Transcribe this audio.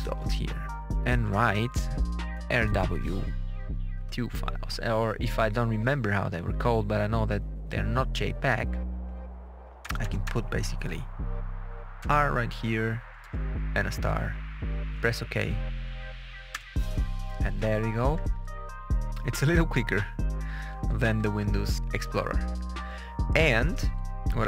dot here and write RW2 files, or if I don't remember how they were called, but I know that they're not JPEG, I can put basically R right here and a star, press OK, and there you go. It's a little quicker than the Windows Explorer. And